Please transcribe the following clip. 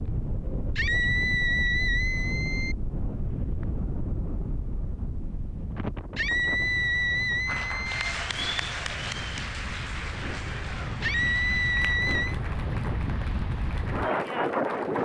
(no speech)